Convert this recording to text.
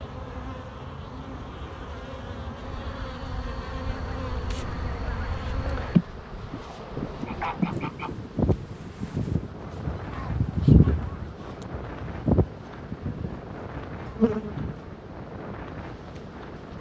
(no speech)